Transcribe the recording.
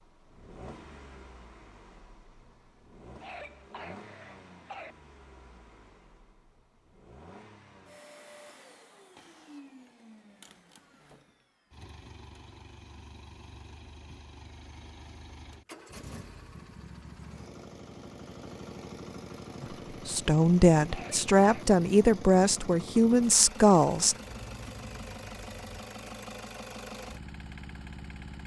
Stone dead. Strapped on either breast were human skulls.